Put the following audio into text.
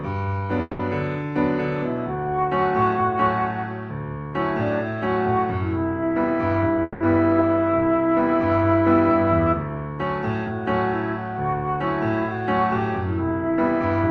(no speech)